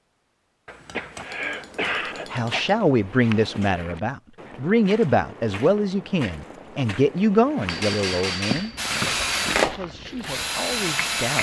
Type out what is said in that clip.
How shall we bring this matter about? Bring it about as well as you can, and get you going, you little old man. Because she has always doubted